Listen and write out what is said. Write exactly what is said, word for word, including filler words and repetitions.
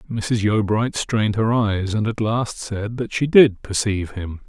Missus Yeobright strained her eyes, and at last said that she did perceive him.